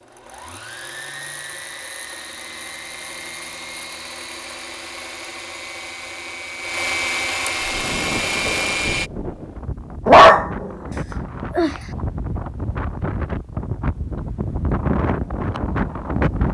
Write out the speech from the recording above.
(no speech)